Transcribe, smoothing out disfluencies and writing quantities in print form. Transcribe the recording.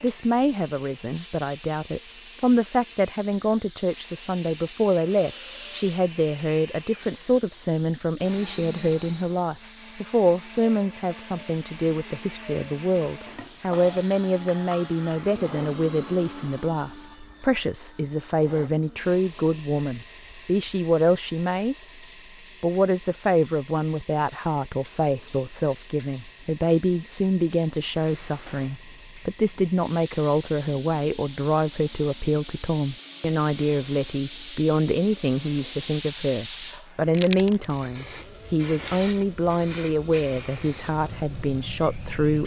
This may have arisen, but I doubt it, from the fact that having gone to church the Sunday before they left, she had there heard a different sort of sermon from any she had heard in her life. For sermons have something to do with the history of the world. However, many of them may be no better than a withered leaf in the blast. Precious is the favour of any true, good woman, be she what else she may. But what is the favour of one without heart or faith or self-giving? Her baby soon began to show suffering, but this did not make her alter her way or drive her to appeal to Tom. An idea of Letty beyond anything he used to think of her, but in the meantime he was only blindly aware that his heart had been shot through